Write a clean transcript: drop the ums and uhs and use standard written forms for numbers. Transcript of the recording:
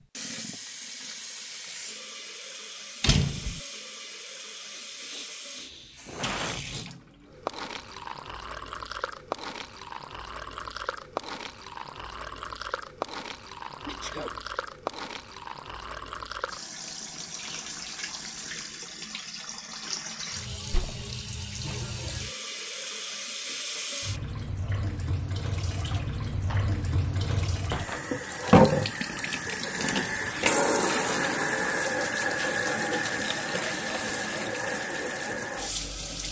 Let's go.